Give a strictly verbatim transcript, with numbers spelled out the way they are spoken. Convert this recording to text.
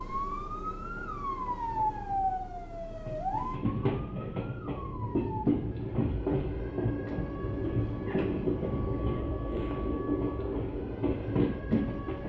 (no speech)